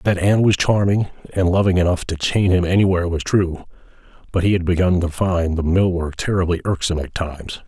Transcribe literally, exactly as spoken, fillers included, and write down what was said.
That Anne was charming and loving enough to chain him anywhere was true, but he had begun to find the millwork terribly irksome at times.